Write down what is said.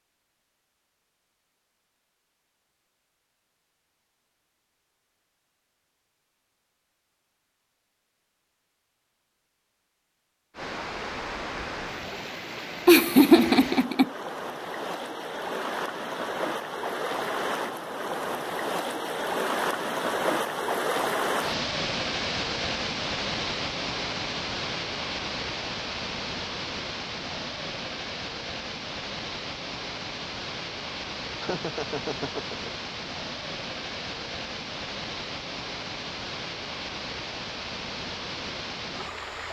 (no speech)